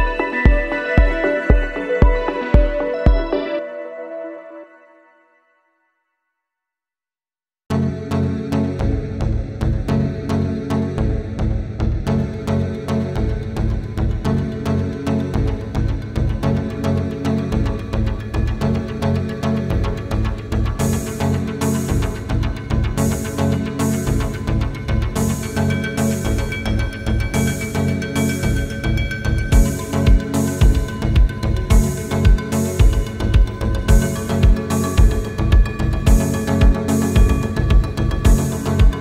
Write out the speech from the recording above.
(no speech)